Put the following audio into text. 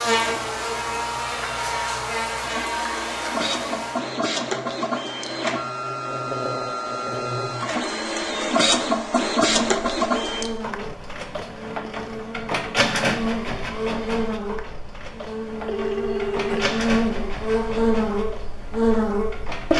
(no speech)